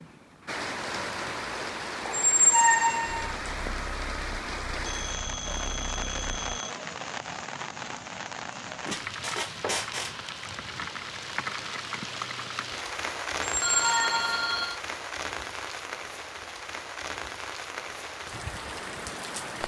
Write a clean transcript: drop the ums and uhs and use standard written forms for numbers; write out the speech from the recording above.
(no speech)